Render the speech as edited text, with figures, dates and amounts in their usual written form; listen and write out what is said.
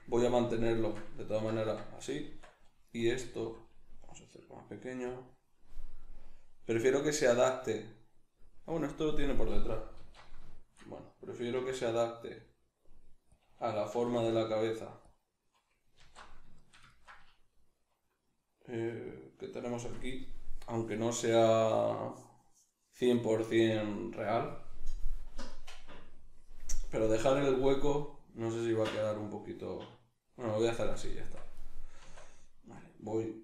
Voy a mantenerlo de todas maneras así. Y esto, vamos a hacerlo más pequeño. Prefiero que se adapte. Ah, bueno, esto lo tiene por detrás. Bueno, prefiero que se adapte a la forma de la cabeza que tenemos aquí, aunque no sea 100% real. Pero dejar el hueco, no sé si va a quedar un poquito... Bueno, lo voy a hacer así, ya está. Vale, voy